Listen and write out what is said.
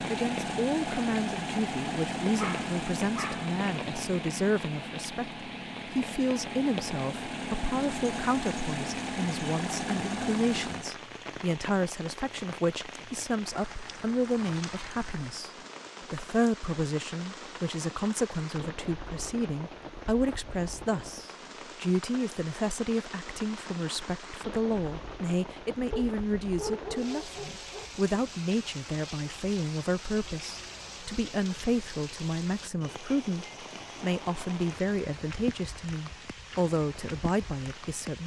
against all commands of duty which reason represents to man as so deserving of respect, he feels in himself a powerful counterpoise in his wants and inclinations, the entire satisfaction of which he sums up under the name of happiness. The third proposition, which is a consequence of the two preceding, I would express thus. Duty is the necessity of acting from respect for the law, nay, it may even reduce it to nothing, without nature thereby failing of her purpose. To be unfaithful to my maxim of prudence may often be very advantageous to me, although to abide by it is certainly